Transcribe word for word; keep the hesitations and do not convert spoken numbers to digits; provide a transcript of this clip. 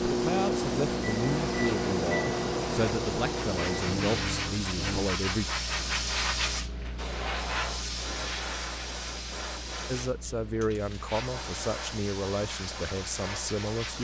The clouds had left the moon clear for a while, so that the blackfellows and the ox easily followed every... Is it so very uncommon for such near relations to have some similar